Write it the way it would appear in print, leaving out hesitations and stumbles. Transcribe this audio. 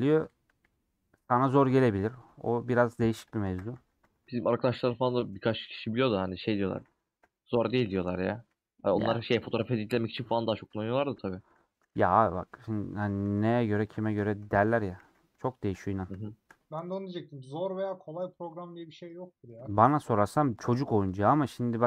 geliyor. Sana zor gelebilir. O biraz değişik bir mevzu. Bizim arkadaşlar falan da birkaç kişi biliyor da hani şey diyorlar. Zor değil diyorlar ya. Yani onlar şey fotoğraf editlemek için falan daha çok kullanıyorlar da tabii. Ya bak şimdi hani neye göre kime göre derler ya. Çok değişiyor inan. Hı. Ben de onu diyecektim. Zor veya kolay program diye bir şey yoktur ya. Bana sorarsan çocuk oyuncağı ama şimdi bak